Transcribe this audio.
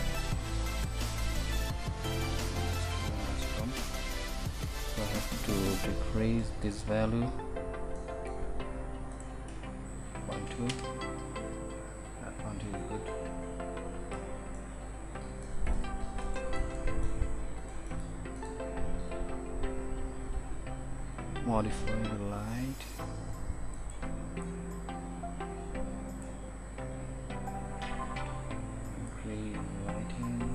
So I have to decrease this value 0.2. That 0.2 is good. Modify the light. Increase lighting.